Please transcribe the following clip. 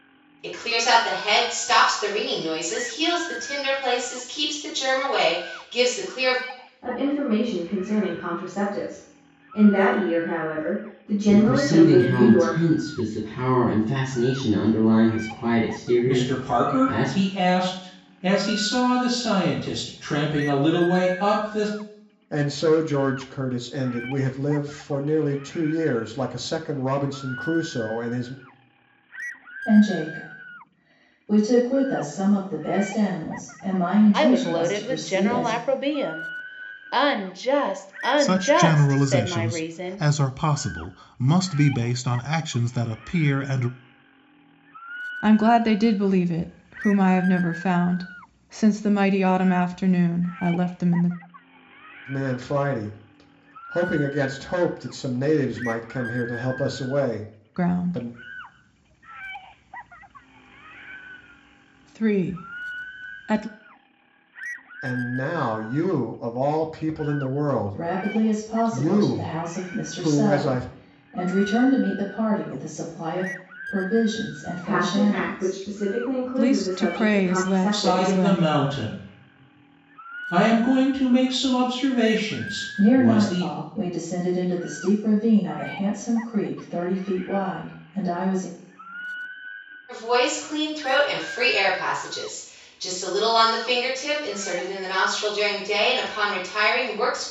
It clears out the head, stops the ringing noises, heals the tender places, keeps the germ away, gives the clear of information concerning contraceptives. In that year, however, the General Assembly of New York... intense was the power and fascination underlying his quiet exterior. Mr. Parker, he asked, as he saw the scientist tramping a little way up the... And so George Curtis ended. We have lived for nearly 2 years, like a second Robinson Crusoe and his... And Jacob. We took with us some of the best animals, and my I was loaded with general approbium. Unjust, such generalizations as are possible must be based on actions that appear and... I'm glad they did believe it, whom I have never found. Since the mighty autumn afternoon, I left them in the... Man Friday, hoping against hope that some natives might come here to help us away. Ground. But... 3. And now you, of all people in the world, rapidly as possible to the house of Mr. Sutter, and return to meet the party with a supply of provisions and fresh animals, which specifically includes the side of the mountain. I am going to make some observations. Near nightfall, we descended into the steep ravine of a handsome creek 30 feet wide, and I was... voice, clean throat, and free air passages. Just a little on the fingertip, inserted in the nostril during the day, and upon retiring, works